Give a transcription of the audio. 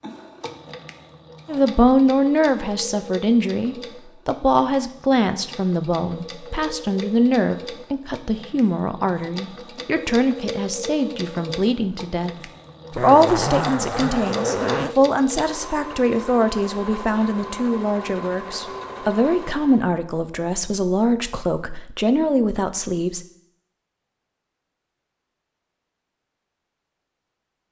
Neither bone nor nerve has suffered injury. The ball has glanced from the bone, passed under the nerve, and cut the humeral artery. Your tourniquet has saved you from bleeding to death. For all the statements it contains, full unsatisfactory authorities will be found in the 2 larger works. A very common article of dress was a large cloak, generally without sleeves,